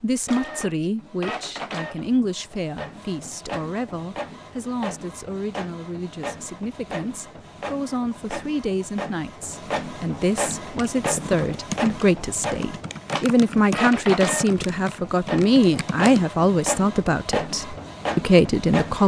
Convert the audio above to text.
This Matsuri, which, like an English fair, feast or revel, has lost its original religious significance, goes on for 3 days and nights, and this was its third and greatest day. Even if my country does seem to have forgotten me, I have always thought about it. Located in the